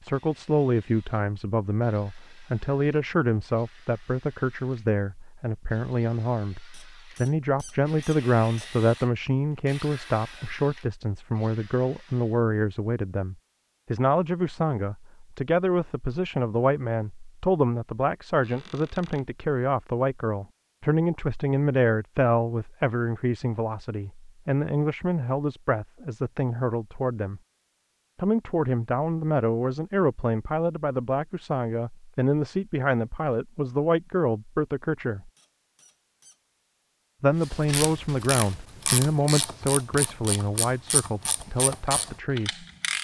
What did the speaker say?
circled slowly a few times above the meadow until he had assured himself that Bertha Kircher was there and apparently unharmed. Then he dropped gently to the ground so that the machine came to a stop a short distance from where the girl and the warriors awaited them. His knowledge of Usanga, together with the position of the white man, told him that the black sergeant was attempting to carry off the white girl. Turning and twisting in midair, it fell with ever-increasing velocity, and the Englishman held his breath as the thing hurtled toward them. Coming toward him down the meadow was an aeroplane piloted by the black Usanga, and in the seat behind the pilot was the white girl, Bertha Kircher. Then the plane rose from the ground, and in a moment soared gracefully in a wide circle until it topped the tree.